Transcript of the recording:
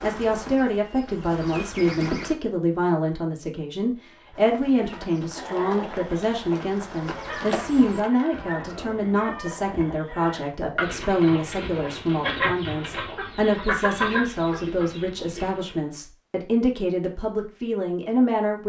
As the austerity effected by the monks made them particularly violent on this occasion, Edwy entertained a strong prepossession against them, and seemed on that account determined not to second their project of expelling the seculars from all the convents, and of possessing themselves of those rich establishments, had indicated the public feeling in a manner which